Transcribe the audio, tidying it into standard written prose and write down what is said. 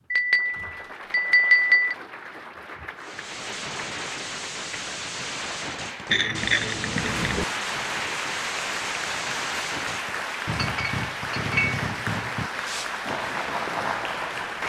(no speech)